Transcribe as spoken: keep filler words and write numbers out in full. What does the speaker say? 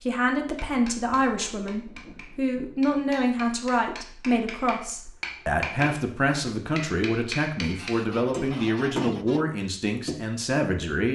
She handed the pen to the Irishwoman, who, not knowing how to write, made a cross. That half the press of the country would attack me for developing the original war instincts and savagery